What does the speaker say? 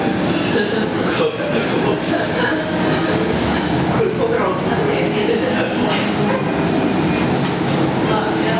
(no speech)